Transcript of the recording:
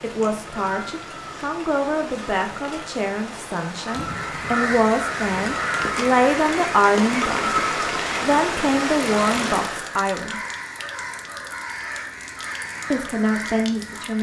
It was starched, hung over the back of a chair in the sunshine, and was then laid on the ironing board. Then came the warm box iron. Please turn off the music.